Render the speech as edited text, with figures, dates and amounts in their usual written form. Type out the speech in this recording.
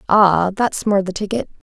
Ah, that's more the ticket.